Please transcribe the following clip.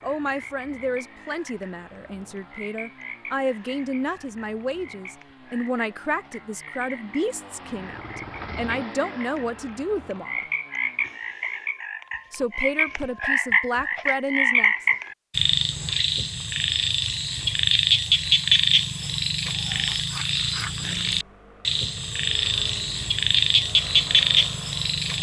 "Oh, my friend, there is plenty the matter," answered Peter. "I have gained a nut as my wages, and when I cracked it, this crowd of beasts came out, and I don't know what to do with them all." So Peter put a piece of black bread in his knapsack.